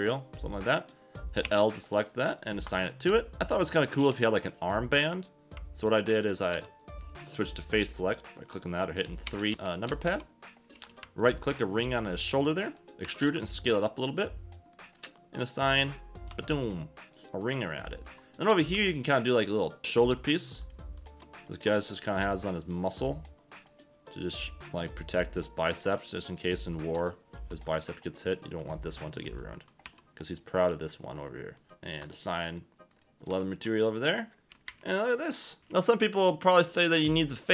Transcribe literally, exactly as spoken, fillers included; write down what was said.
something like that. Hit L to select that and assign it to it. I thought it was kind of cool if you had like an armband. So what I did is I switched to face select by clicking that or hitting three uh, number pad. Right click a ring on his shoulder there, extrude it and scale it up a little bit, and assign, ba-doom, a ring around it. And over here you can kind of do like a little shoulder piece. This guy just kind of has on his muscle to just like protect this bicep, just in case in war his bicep gets hit. You don't want this one to get ruined, because he's proud of this one over here. And assign the leather material over there. And look at this. Now some people probably say that you need the face.